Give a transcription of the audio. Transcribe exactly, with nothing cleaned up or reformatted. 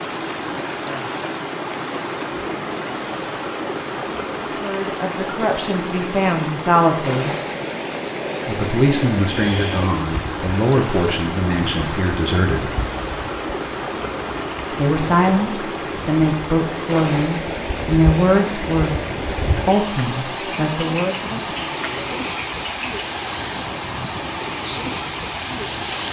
Of the corruption to be found in solitude. With the policeman and the stranger gone, the lower portion of the mansion appeared deserted. They were silent, and they spoke slowly, and their words were halting, like the words of a